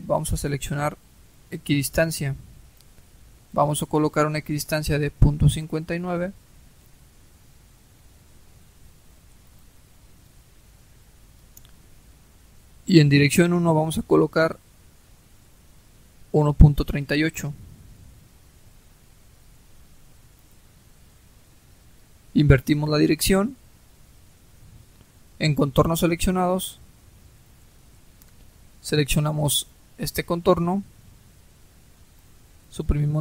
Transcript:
Vamos a seleccionar equidistancia. Vamos a colocar una equidistancia de 0.59. Y en dirección 1 vamos a colocar 1.38. Invertimos la dirección. En contornos seleccionados, seleccionamos este contorno, suprimimos